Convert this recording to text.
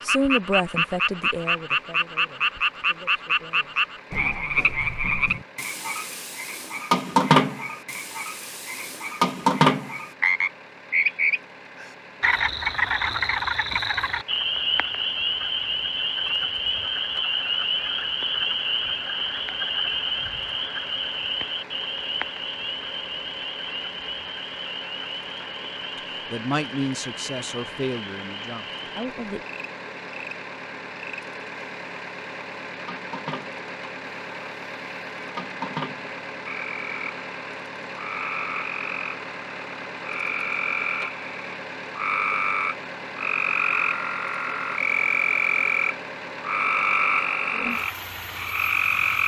Soon the breath infected the air with a fetid odor. The lips were blazed. That might mean success or failure in the jump. Out of the...